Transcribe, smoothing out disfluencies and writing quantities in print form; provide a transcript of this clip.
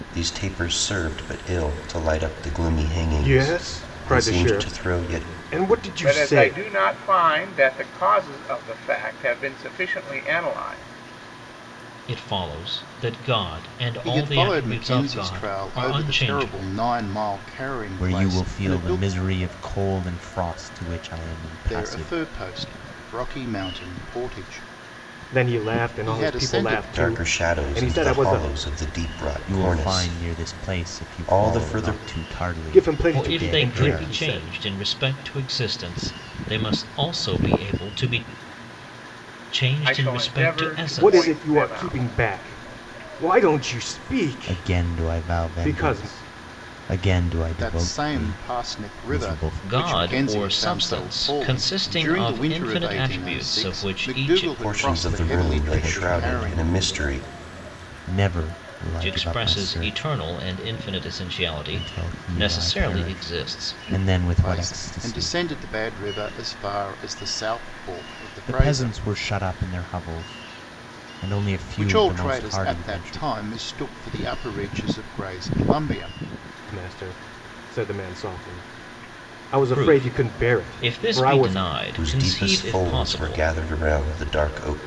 These tapers served but ill to light up the gloomy hangings. Yes, cried the sheriff. To throw yet. And what did you say? But as I do not find that the causes of the fact have been sufficiently analyzed, it follows that God and all the attributes of God are unchangeable. The terrible 9-mile carrying where you will feel the misery of cold and frost to which I am impassive. There, a fur post, Rocky Mountain Portage. Then he laughed, and all his people laughed too. Darker shadows and he said the hollows of the deep-wrought cornice. You will find near this place if you all the further too tardily. Give him plenty to if they could be changed in respect to existence, they must also be able to be changed in respect to essence. What is it you are keeping back? Why don't you speak? Again do I vow vengeance. Because again do I devote same Parsnip River, God or substance, consisting of infinite attributes of which each portions of the room lay shrouded in a mystery. Never which expresses eternal and infinite essentiality, necessarily exists. And then with what ecstasy. And descended the Bad River as far as the south fork of the Fraser. The peasants were shut up in their hovels, and only a few which all traders at that time mistook for the upper reaches of Gray's Columbia. Master, said the man softly, I was afraid you couldn't bear it. If this be denied, conceive if possible, were gathered around the dark oak